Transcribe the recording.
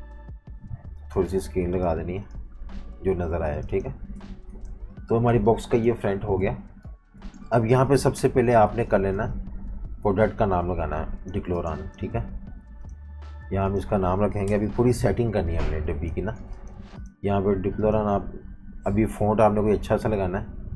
थोड़ी सी स्क्रीन लगा देनी है जो नज़र आया, ठीक है। तो हमारी बॉक्स का ये फ्रंट हो गया। अब यहाँ पे सबसे पहले आपने कर लेना प्रोडक्ट का नाम लगाना है डिक्लोरान, ठीक है। यहाँ हम इसका नाम रखेंगे। अभी पूरी सेटिंग करनी है हमने डब्बी की ना। यहाँ पे डिक्लोरान आप अभी फ़ॉन्ट आपने कोई अच्छा सा लगाना है।